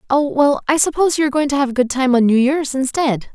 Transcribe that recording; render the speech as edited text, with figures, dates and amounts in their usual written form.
Oh, well, I suppose you're going to have a good time on New Year's instead.